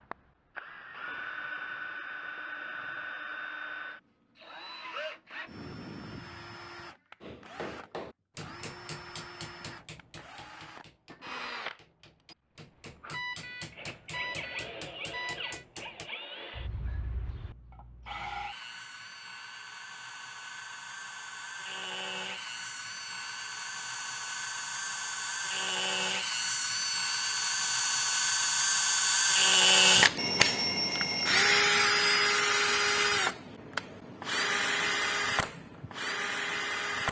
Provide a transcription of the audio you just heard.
(no speech)